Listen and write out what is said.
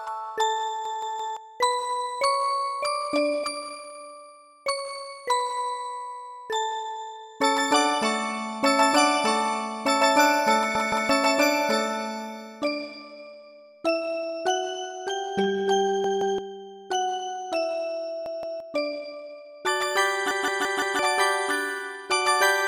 (no speech)